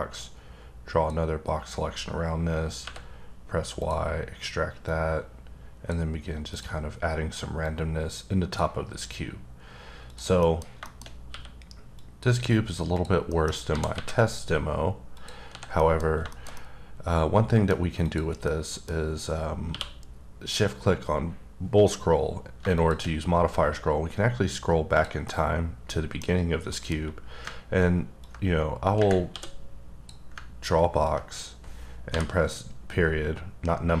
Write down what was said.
box, draw another box selection around this, press Y, extract that, and then begin just kind of adding some randomness in the top of this cube. So this cube is a little bit worse than my test demo. However, one thing that we can do with this is shift click on bull scroll in order to use modifier scroll. We can actually scroll back in time to the beginning of this cube, and you know, I will draw a box and press period, not number